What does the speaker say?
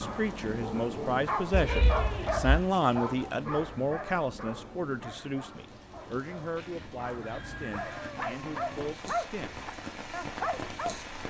creature his most prized possession, San Lan, with the utmost moral callousness, ordered to seduce me, urging her to apply without stint and to its fullest extent.